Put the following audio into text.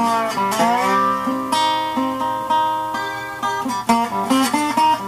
(no speech)